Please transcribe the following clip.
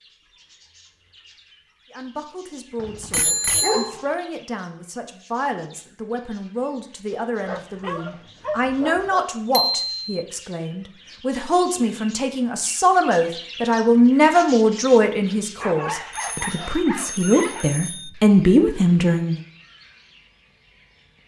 He unbuckled his broadsword, and throwing it down with such violence that the weapon rolled to the other end of the room, "I know not what," he exclaimed, "withholds me from taking a solemn oath that I will never more draw it in his cause." To the prince who lived there, and be with him during